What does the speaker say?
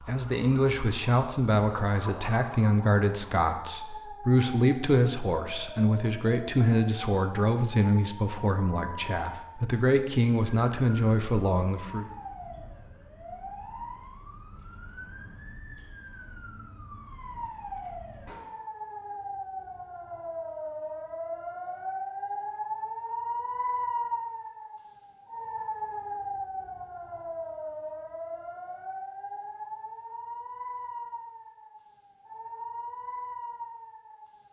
As the English with shouts and battle cries attacked the unguarded Scots, Bruce leaped to his horse, and with his great two-handed sword drove his enemies before him like chaff. But the great king was not to enjoy for long the fruit.